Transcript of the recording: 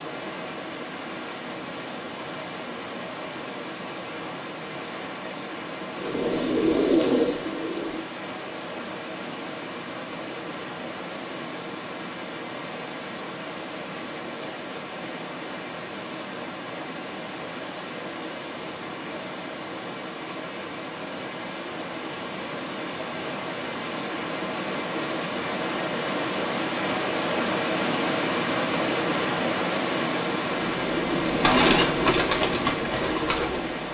(no speech)